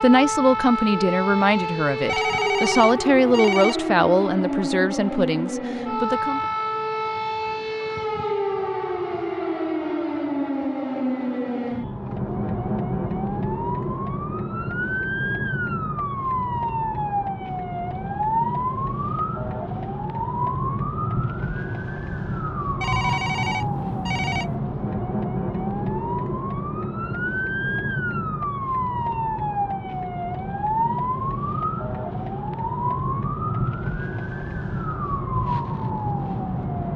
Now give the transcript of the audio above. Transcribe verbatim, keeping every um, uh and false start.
The nice little company dinner reminded her of it. The solitary little roast fowl and the preserves and puddings, but the company...